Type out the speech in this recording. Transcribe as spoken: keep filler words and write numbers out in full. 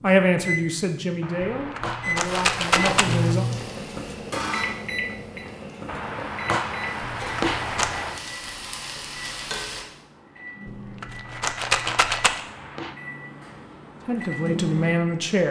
I have answered. You said Jimmy Dale. And nothing goes on. Attentively to the man in the chair.